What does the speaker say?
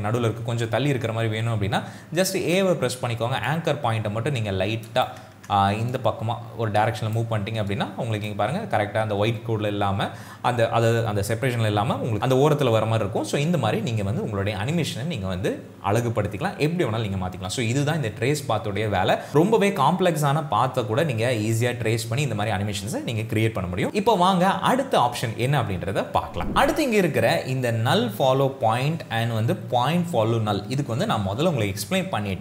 நடுவில் இருக்க கொஞ்சம் தள்ளி இருக்கிற மாதிரி வேணும் அப்படின்னா ஜஸ்ட் ஏவை ப்ரெஸ் பண்ணிக்கோங்க. ஆங்கர் பாயிண்ட்டை மட்டும் நீங்கள் லைட்டாக இந்த பக்கமாக ஒரு டைரெக்ஷனில் மூவ் பண்ணிட்டீங்க அப்படின்னா உங்களுக்கு இங்கே பாருங்கள் கரெக்டாக அந்த ஒயிட் கோடில் இல்லாமல் அந்த செப்பரேஷனில் இல்லாமல் உங்களுக்கு அந்த ஓரத்தில் வர மாதிரி இருக்கும். ஸோ இந்த மாதிரி நீங்கள் வந்து உங்களுடைய அனிமேஷனை நீங்கள் வந்து அழகுபடுத்திக்கலாம், எப்படி வேணாலும் நீங்கள் மாற்றிக்கலாம். ஸோ இதுதான் இந்த ட்ரேஸ் பாத்தோடைய வேலை. ரொம்பவே காம்ப்ளெக்ஸான பாத்தை கூட நீங்கள் ஈஸியாக ட்ரேஸ் பண்ணி இந்த மாதிரி அனிமேஷன்ஸை நீங்கள் கிரியேட் பண்ண முடியும். இப்போ வாங்க அடுத்த ஆப்ஷன் என்ன அப்படின்றத பார்க்கலாம். அடுத்து இங்கே இருக்கிற இந்த நல் ஃபாலோ பாயிண்ட் அண்ட் வந்து பாயிண்ட் ஃபாலோ நல், இதுக்கு வந்து நான் முதல்ல உங்களுக்கு எக்ஸ்பிளைன் பண்ணிட்டேன்.